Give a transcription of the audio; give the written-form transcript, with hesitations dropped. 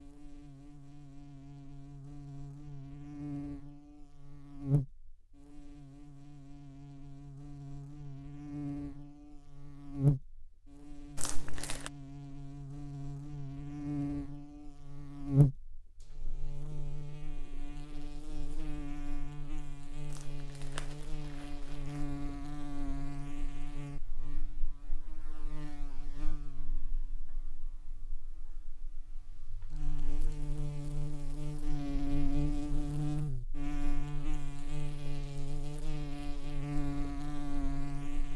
(no speech)